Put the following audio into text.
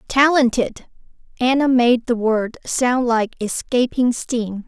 Talented. Anna made the word sound like escaping steam.